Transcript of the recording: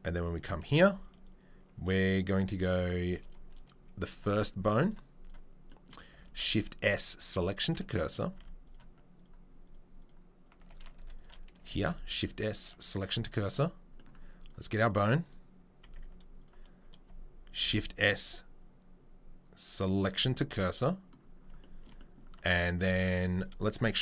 And then when we come here, we're going to go the first bone, Shift S, selection to cursor. Here, Shift S, selection to cursor. Let's get our bone. Shift S, selection to cursor. And then let's make